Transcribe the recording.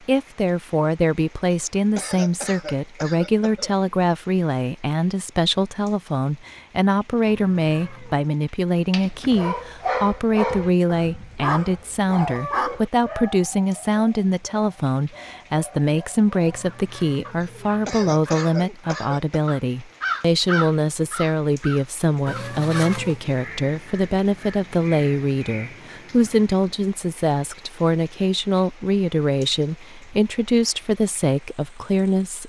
If therefore there be placed in the same circuit a regular telegraph relay and a special telephone, an operator may, by manipulating a key, operate the relay and its sounder without producing a sound in the telephone, as the makes and breaks of the key are far below the limit of audibility. Information will necessarily be of somewhat elementary character for the benefit of the lay reader, whose indulgence is asked for an occasional reiteration introduced for the sake of clearness